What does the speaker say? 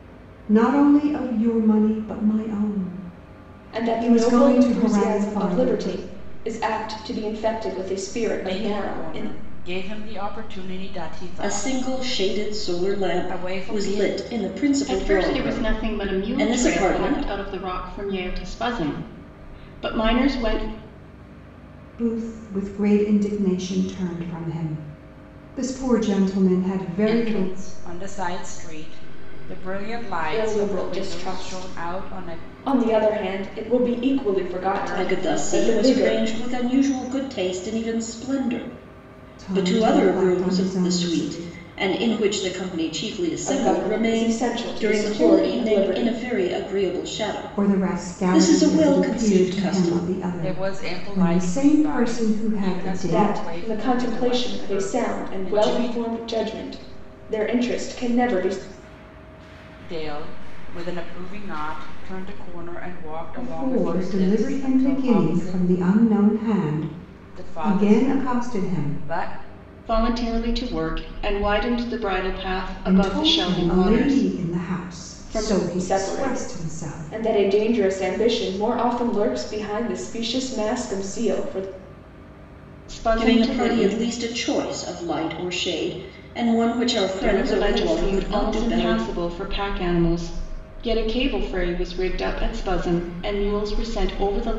not only of your money, but my own. And that the noble enthusiasm of liberty is apt to be infected with a spirit of narrow. Gave him the opportunity that he thought. A single shaded solar lamp was lit in the principal drawing room. At first it was nothing but a mule trail walked out of the rock from Yeo to Spuzzum. But miners went... Booth, with great indignation, turned from him. This poor gentleman had very little... On the side street, the brilliant lights of the distrust shone out on it. On the other hand, it will be equally forgotten. I could thus see it was arranged with unusual good taste and even splendor. The two other rooms of the suite, and in which the company chiefly assembled, remained during the whole evening in a very agreeable shadow. This is a well-conceived custom. There was ample light. The same person who had the contemplation of a sound and well-informed judgment, their interest can never be... Dale, with an approving nod, turned a corner and walked along the delivered him the guinea from the unknown hand, again accosted him, but voluntarily to work, and widened the bridle path above the shelving waters. In the house, so he expressed himself, and that a dangerous ambition more often lurks behind the specious mask of zeal for giving the party at least a choice of light or shade, and one which our friends of the seemed almost impassable for pack animals. Yet a cable ferry was rigged up at Spuzzum, and mules were sent over the